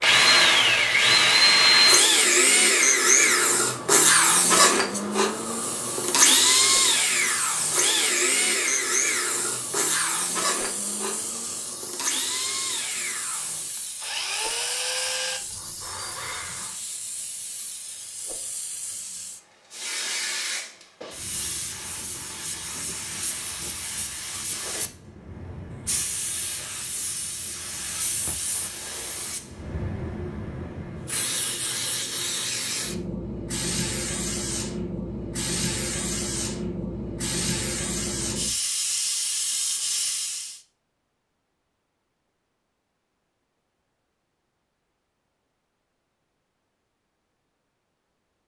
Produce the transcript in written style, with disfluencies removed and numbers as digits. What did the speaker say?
(no speech)